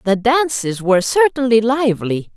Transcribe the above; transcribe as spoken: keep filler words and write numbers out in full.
The dances were certainly lively.